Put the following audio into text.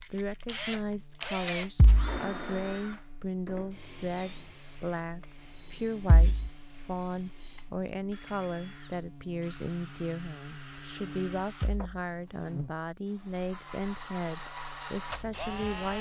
The recognized colors are gray, brindle, red, black, pure white, fawn, or any color that appears in deerhound. Should be rough and hard on body, legs, and head, especially white